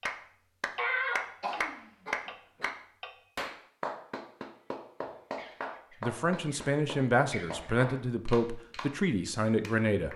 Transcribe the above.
The French and Spanish ambassadors presented to the Pope the treaty signed at Granada,